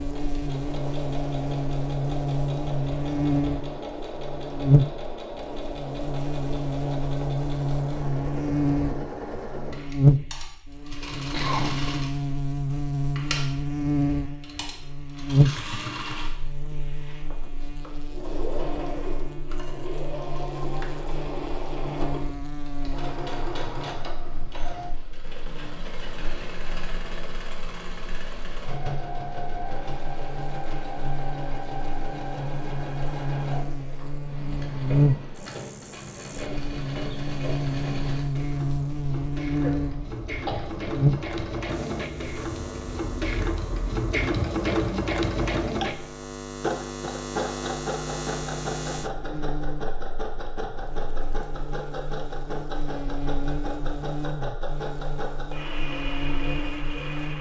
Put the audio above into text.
(no speech)